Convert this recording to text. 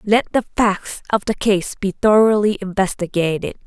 Let the facts of the case be thoroughly investigated.